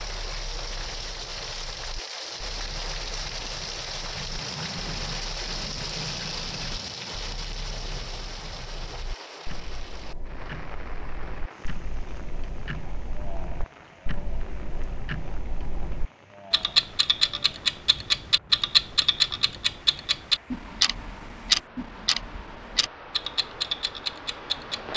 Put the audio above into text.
(no speech)